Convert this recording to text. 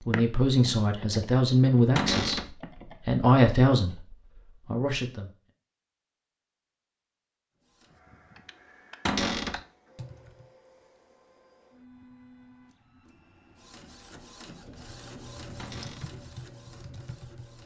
when the opposing side has 1,000 men with axes, and I 1,000. I rush at them.